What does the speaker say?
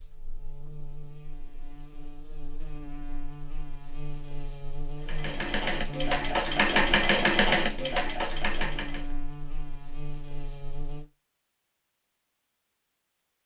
(no speech)